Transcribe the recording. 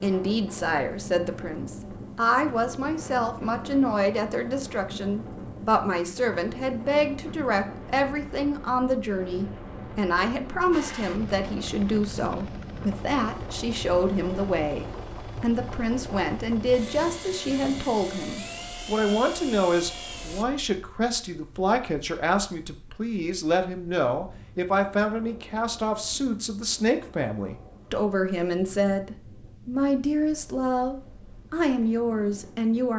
"Indeed, sire," said the prince, "I was myself much annoyed at their destruction, but my servant had begged to direct everything on the journey, and I had promised him that he should do so." With that she showed him the way, and the prince went and did just as she had told him. "What I want to know is, why should Cresty the Flycatcher ask me to please let him know if I found any cast-off suits of the snake family?" Over him and said, "My dearest love, I am yours and you are